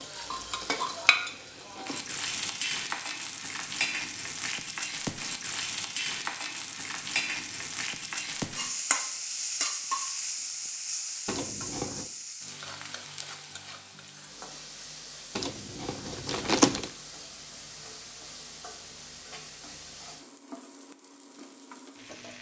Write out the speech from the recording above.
(no speech)